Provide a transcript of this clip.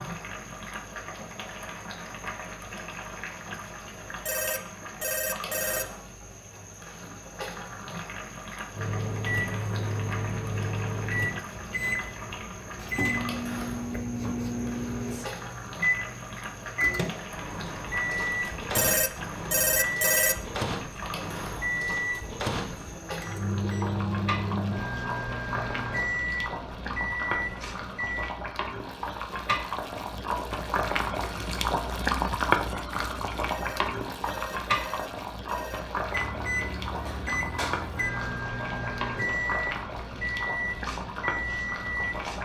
(no speech)